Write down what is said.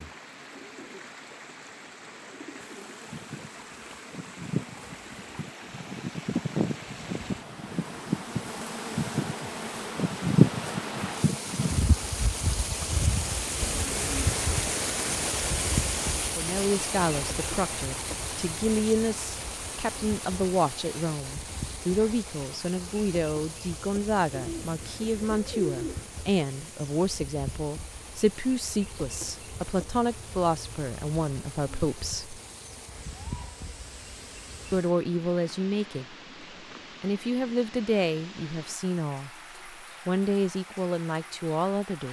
Gallus the proctor, Tigillianus, captain of the watch at Rome, Ludovico, son of Guido di Gonzaga, Marquis of Mantua, and, of worse example, Speusippus, a Platonic philosopher and one of our popes. Good or evil as you make it, and if you have lived a day, you have seen all. One day is equal and like to all other days.